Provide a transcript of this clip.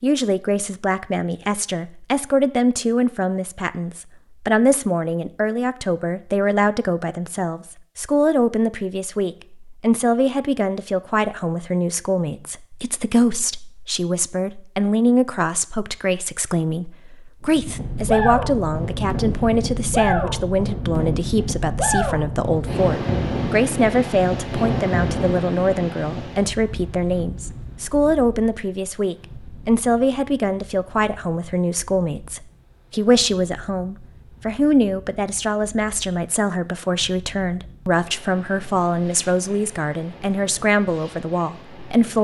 Usually, Grace's black mammy, Esther, escorted them to and from Miss Patten's, but on this morning in early October, they were allowed to go by themselves. School had opened the previous week, and Sylvia had begun to feel quite at home with her new schoolmates. "It's the ghost," she whispered, and leaning across, poked Grace, exclaiming, "Grace!" As they walked along, the captain pointed to the sand which the wind had blown into heaps about the seafront of the old fort. Grace never failed to point them out to the little northern girl and to repeat their names. School had opened the previous week, and Sylvia had begun to feel quite at home with her new schoolmates. He wished she was at home, for who knew but that Estralla's master might sell her before she returned, roughed from her fall in Miss Rosalie's garden and her scramble over the wall, and